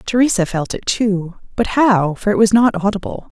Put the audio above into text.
Teresa felt it too, but how, for it was not audible.